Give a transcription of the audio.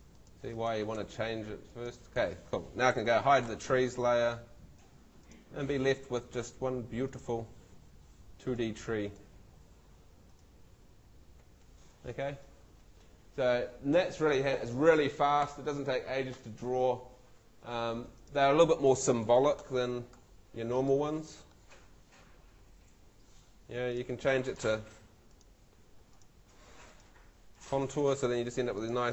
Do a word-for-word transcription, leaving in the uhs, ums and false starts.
See why you want to change it first? Okay, cool. Now I can go hide the trees layer and be left with just one beautiful two D tree. Okay? So that's really, it's really fast. It doesn't take ages to draw. Um, they're a little bit more symbolic than your normal ones. Yeah, you can change it to contour, so then you just end up with a nice